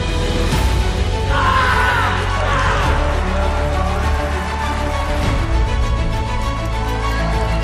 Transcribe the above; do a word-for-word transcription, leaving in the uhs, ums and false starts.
(no speech)